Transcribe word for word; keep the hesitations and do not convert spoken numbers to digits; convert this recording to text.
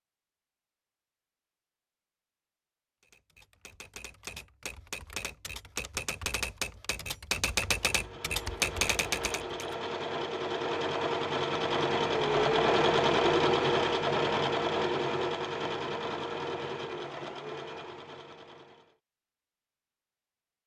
(no speech)